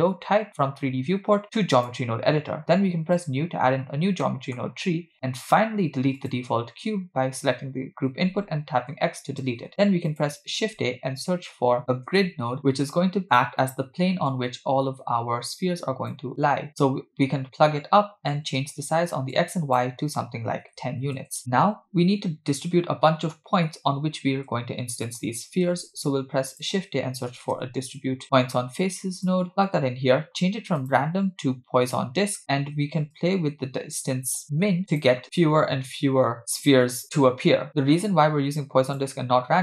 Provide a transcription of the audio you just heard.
node type from 3D viewport to geometry node editor. Then we can press new to add in a new geometry node tree, and finally delete the default cube by selecting the group input and tapping X to delete it. Then we can press Shift A and search for a grid node, which is going to act as the plane on which all of our spheres are going to lie. So we can plug it up and change the size on the X and Y to something like 10 units. Now we need to distribute a bunch of points on which we are going to instance these spheres. So we'll press Shift A and search for a distribute points on faces node, plug that in here, change it from random to Poisson disk, and we can play with the distance min to get fewer and fewer spheres to appear. The reason why we're using Poisson disk and not random